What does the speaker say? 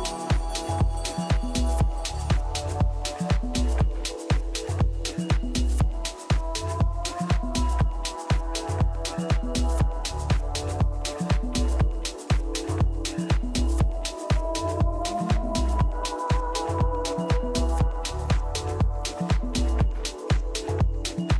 (no speech)